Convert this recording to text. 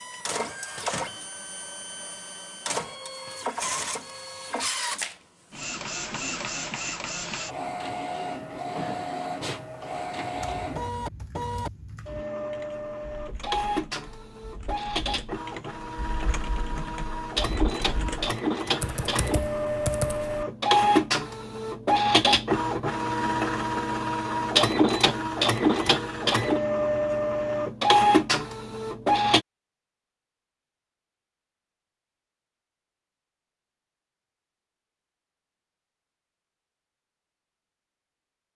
(no speech)